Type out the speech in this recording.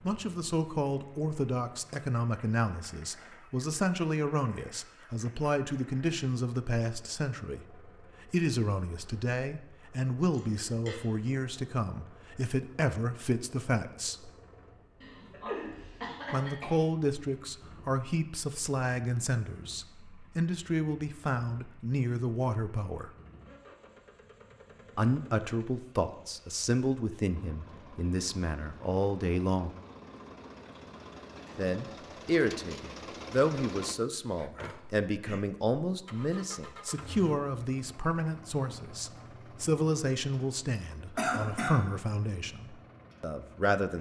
Much of the so-called orthodox economic analysis was essentially erroneous as applied to the conditions of the past century. It is erroneous today and will be so for years to come if it ever fits the facts. When the coal districts are heaps of slag and cinders, industry will be found near the water power. Unutterable thoughts assembled within him in this manner all day long. Then, irritated, though he was so small, and becoming almost menacing, secure of these permanent sources, civilization will stand on a firmer foundation. Rather than